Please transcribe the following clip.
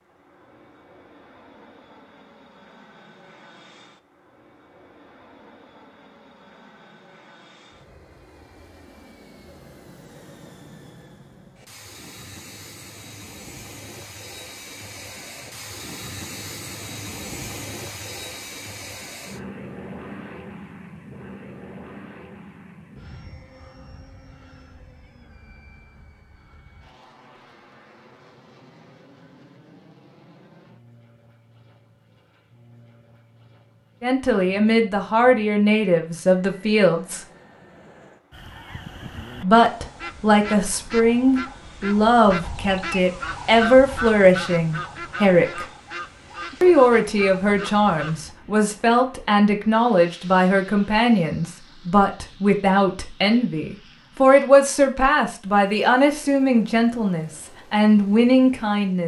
Gently amid the hardier natives of the fields. But, like a spring, love kept it ever flourishing, Herrick. The superiority of her charms was felt and acknowledged by her companions, but without envy, for it was surpassed by the unassuming gentleness and winning kindness